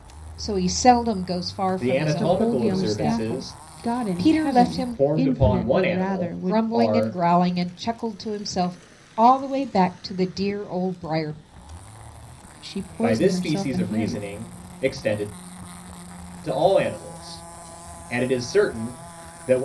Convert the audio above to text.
so he seldom goes far from his own observances. Peter left him formed upon one animal, grumbling and growling, and chuckled to himself all the way back to the dear old briar. By this species of reasoning extended to all animals, and it is certain